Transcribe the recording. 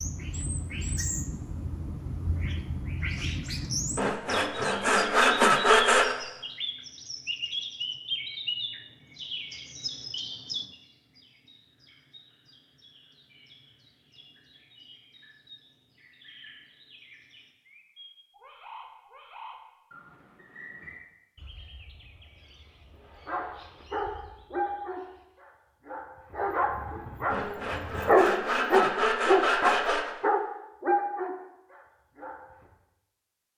(no speech)